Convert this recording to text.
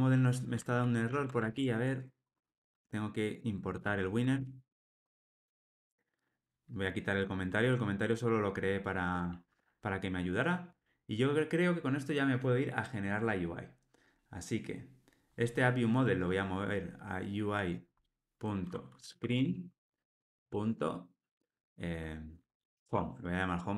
Model me está dando un error por aquí, a ver. Tengo que importar el winner. Voy a quitar el comentario solo lo creé para que me ayudara. Y yo creo que con esto ya me puedo ir a generar la UI. Así que este AppViewModel lo voy a mover a UI.screen.home. Lo voy a llamar home